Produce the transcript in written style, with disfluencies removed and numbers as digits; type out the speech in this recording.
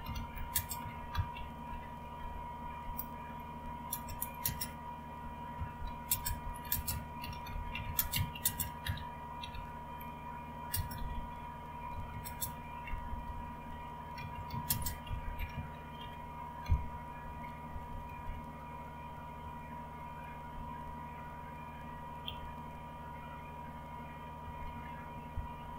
(no speech)